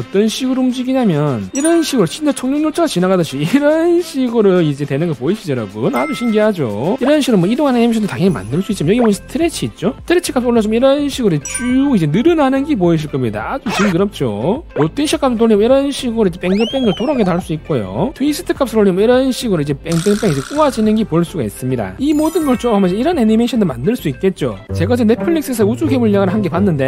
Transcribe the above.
어떤 식으로 움직이냐면 이런 식으로 진짜 청룡열차가 지나가듯이 이런 식으로 이제 되는 거 보이시죠 여러분? 아주 신기하죠? 이런 식으로 뭐 이동하는 애니메이션도 당연히 만들 수 있지만 여기 보면 스트레치 있죠? 스트레치 값이 올라서면 이런 식으로 쭉 이제 늘어나는 게 보이실 겁니다. 아주 징그럽죠? 로테이션 값을 돌리면 이런 식으로 이제 뱅글뱅글 돌아가게 할 수 있고요. 트위스트 값을 올리면 이런 식으로 이제 뺑뺑뺑 이제 꼬아지는 게 볼 수가 있습니다. 이 모든 걸 조합하면서 이런 애니메이션도 만들 수 있겠죠? 제가 저 넷플릭스에서 우주괴물 양을 한 개 봤는데